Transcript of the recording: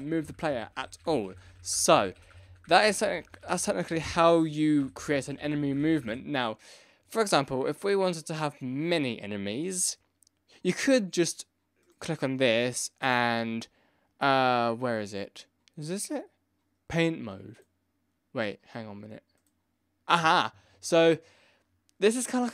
move the player at all. So that's technically how you create an enemy movement. Now, for example, if we wanted to have many enemies, you could just click on this and where is it? Is this it? Paint mode. Wait, hang on a minute. Aha! So this is kind of